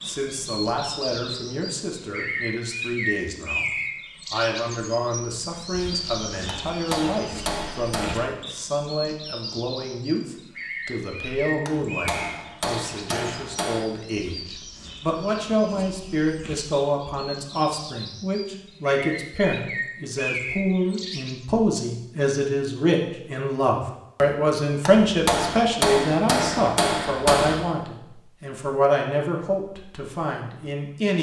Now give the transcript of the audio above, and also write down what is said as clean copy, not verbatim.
Since the last letter from your sister, it is 3 days now. I have undergone the sufferings of an entire life, from the bright sunlight of glowing youth to the pale moonlight of sagacious old age. But what shall my spirit bestow upon its offspring, which, like its parent, is as poor in poesy as it is rich in love? For it was in friendship especially that I sought for what I wanted, and for what I never hoped to find in any